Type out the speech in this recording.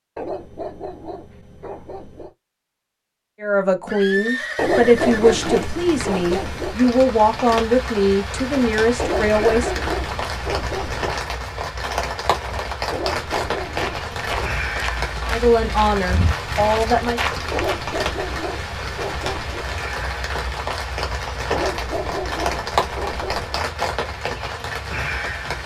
Of a queen, but if you wish to please me, you will walk on with me to the nearest railway station. Title and honor, all that my